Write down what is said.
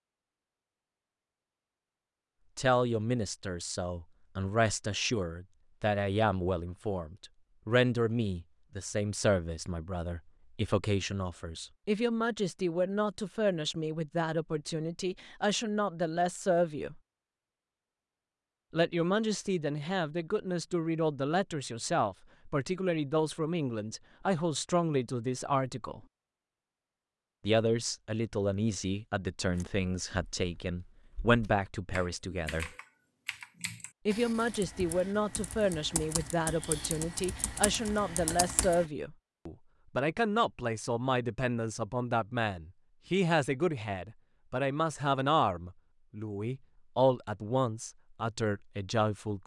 Tell your ministers so, and rest assured that I am well informed. Render me the same service, my brother, if occasion offers. If your majesty were not to furnish me with that opportunity, I should not the less serve you. Let your majesty then have the goodness to read all the letters yourself, particularly those from England. I hold strongly to this article. The others, a little uneasy at the turn things had taken, went back to Paris together. If your majesty were not to furnish me with that opportunity, I should not the less serve you. But I cannot place all my dependence upon that man. He has a good head, but I must have an arm. Louis, all at once, uttered a joyful